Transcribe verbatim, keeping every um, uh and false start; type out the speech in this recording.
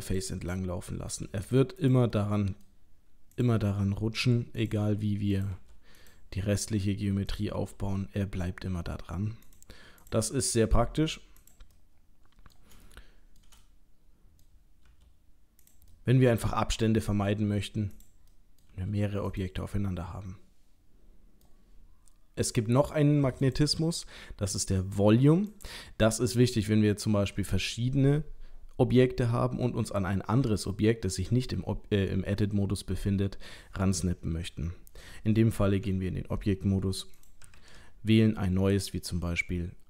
Face entlang laufen lassen. Er wird immer daran, immer daran rutschen, egal wie wir die restliche Geometrie aufbauen. Er bleibt immer da dran. Das ist sehr praktisch. Wenn wir einfach Abstände vermeiden möchten, wenn wir mehrere Objekte aufeinander haben. Es gibt noch einen Magnetismus, das ist der Volume. Das ist wichtig, wenn wir zum Beispiel verschiedene Objekte haben und uns an ein anderes Objekt, das sich nicht im, äh, im Edit-Modus befindet, ransnappen möchten. In dem Falle gehen wir in den Objektmodus, wählen ein neues, wie zum Beispiel